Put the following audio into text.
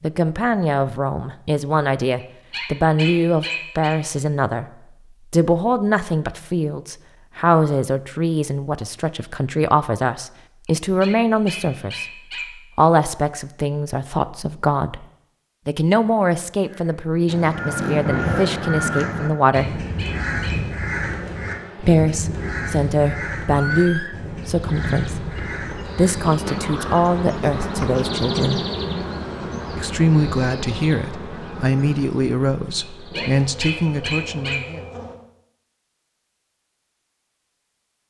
The Campagna of Rome is one idea, the banlieue of Paris is another. To behold nothing but fields, houses or trees in what a stretch of country offers us is to remain on the surface. All aspects of things are thoughts of God. They can no more escape from the Parisian atmosphere than fish can escape from the water. Paris, center, banlieue, circumference. This constitutes all the earth to those children. Extremely glad to hear it, I immediately arose, and taking a torch in my hand,